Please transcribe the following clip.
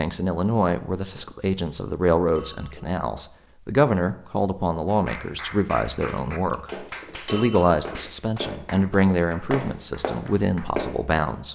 banks in Illinois were the fiscal agents of the railroads and canals. The governor called upon the lawmakers to revise their own work, to legalize the suspension, and bring their improvement system within possible bounds.